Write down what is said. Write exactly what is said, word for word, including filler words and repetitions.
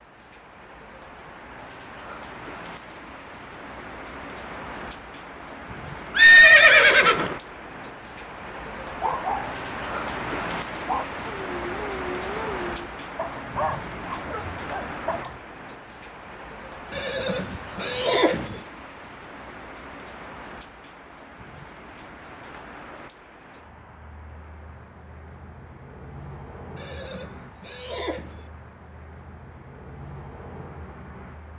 (no speech)